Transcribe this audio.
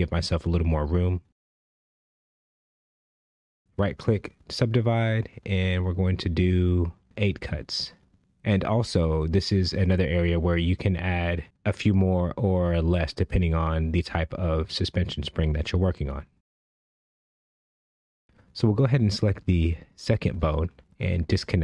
give myself a little more room. Right click, subdivide, and we're going to do 8 cuts. And also, this is another area where you can add a few more or less depending on the type of suspension spring that you're working on. So we'll go ahead and select the second bone and disconnect.